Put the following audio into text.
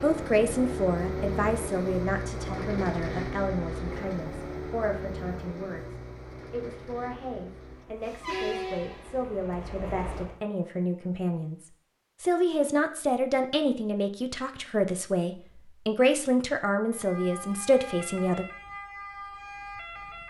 Both Grace and Flora advised Sylvia not to tell her mother of Eleanor's unkindness or of her taunting words. It was Flora Hayes, and next to Grace Waite, Sylvia liked her the best of any of her new companions. "Sylvia has not said or done anything to make you talk to her this way," and Grace linked her arm in Sylvia's and stood facing the other.